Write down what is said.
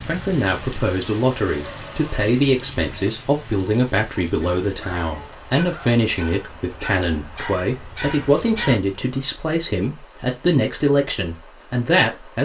Tracker now proposed a lottery to pay the expenses of building a battery below the town and of furnishing it with cannon Tway, that it was intended to displace him at the next election, and that